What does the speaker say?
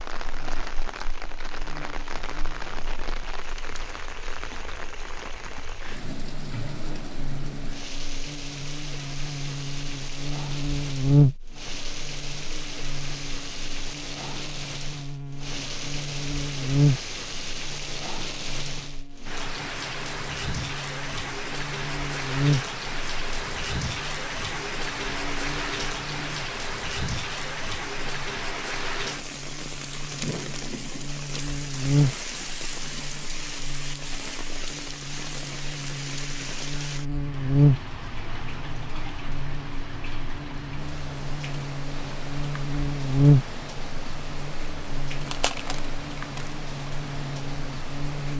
(no speech)